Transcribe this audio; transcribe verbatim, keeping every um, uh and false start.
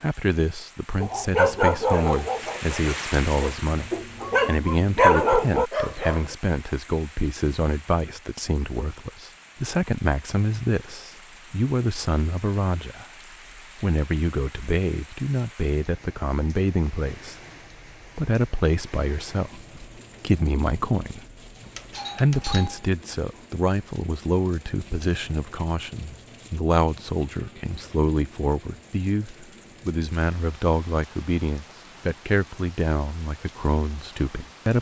After this, the prince set his face homeward, as he had spent all his money, and he began to repent of having spent his gold pieces on advice that seemed worthless. The second maxim is this: you are the son of a Raja. Whenever you go to bathe, do not bathe at the common bathing place, but at a place by yourself. Give me my coin." And the prince did so. The rifle was lowered to a position of caution, and the loud soldier came slowly forward. The youth, with his manner of dog-like obedience, got carefully down like a crone stooping. At a